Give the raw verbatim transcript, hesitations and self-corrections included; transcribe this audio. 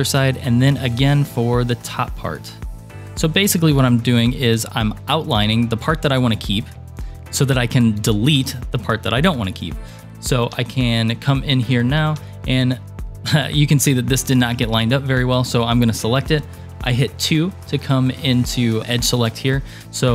side, and then again for the top part. So basically what I'm doing is I'm outlining the part that I want to keep so that I can delete the part that I don't want to keep. So I can come in here now, and you can see that this did not get lined up very well. So I'm going to select it. I hit two to come into edge select here. So